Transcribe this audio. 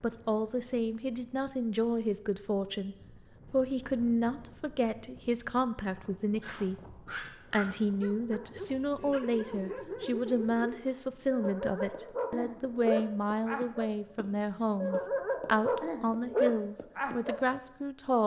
But all the same he did not enjoy his good fortune, for he could not forget his compact with the Nixie, and he knew that sooner or later she would demand his fulfillment of it. Led the way miles away from their homes, out on the hills where the grass grew tall